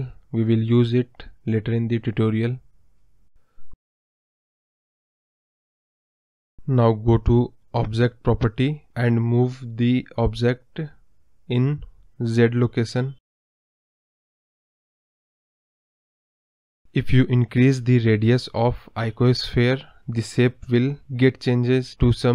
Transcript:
We will use it later in the tutorial. Now go to object property and move the object in Z location. If you increase the radius of icosphere, the shape will get changes to some